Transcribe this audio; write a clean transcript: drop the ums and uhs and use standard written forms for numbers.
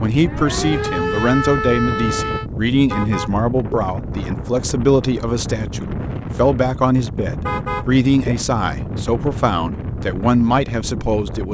When he perceived him, Lorenzo de' Medici, reading in his marble brow the inflexibility of a statue, fell back on his bed, breathing a sigh so profound that one might have supposed it was